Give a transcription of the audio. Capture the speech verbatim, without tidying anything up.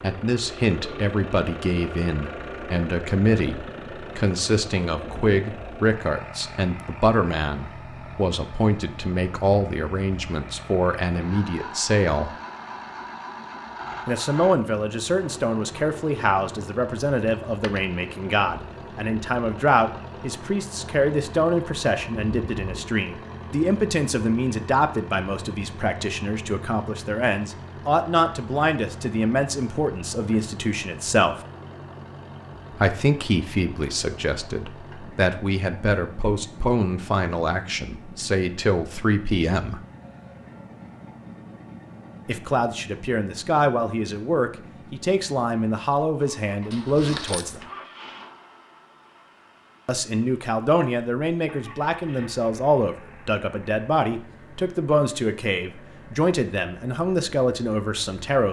At this hint, everybody gave in, and a committee, consisting of Quig, Rickards, and the Butterman, was appointed to make all the arrangements for an immediate sale. In a Samoan village, a certain stone was carefully housed as the representative of the rain-making god, and in time of drought, his priests carried the stone in procession and dipped it in a stream. The impotence of the means adopted by most of these practitioners to accomplish their ends ought not to blind us to the immense importance of the institution itself. I think he feebly suggested that we had better postpone final action, say till three p m If clouds should appear in the sky while he is at work, he takes lime in the hollow of his hand and blows it towards them. Thus, in New Caledonia, the rainmakers blackened themselves all over, dug up a dead body, took the bones to a cave, jointed them, and hung the skeleton over some taro